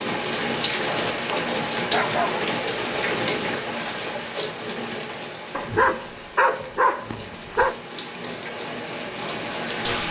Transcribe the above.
(no speech)